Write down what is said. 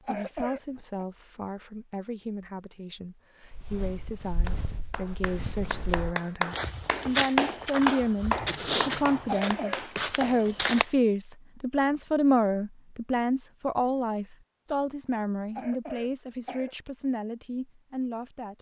When he felt himself far from every human habitation, he raised his eyes, then gazed searchingly around him. And then the endearments, the confidences, the hopes and fears, the plans for the morrow, the plans for all life, stalled his memory in the place of his rich personality and loved that,